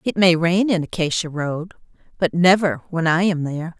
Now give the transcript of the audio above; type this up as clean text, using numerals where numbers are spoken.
It may rain in Acacia Road, but never when I am there.